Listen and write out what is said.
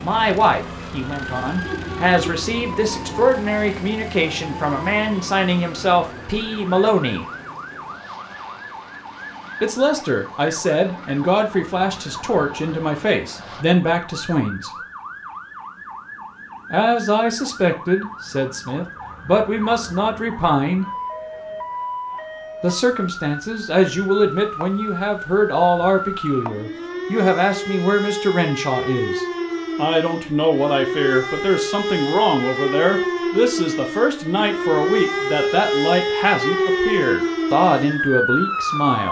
My wife, he went on, has received this extraordinary communication from a man signing himself P. Maloney. It's Lester, I said, and Godfrey flashed his torch into my face, then back to Swain's. As I suspected, said Smith, but we must not repine. The circumstances, as you will admit when you have heard all, are peculiar. You have asked me where Mr. Renshaw is. I don't know what I fear, but there's something wrong over there. This is the first night for a week that light hasn't appeared. Thawed into a bleak smile.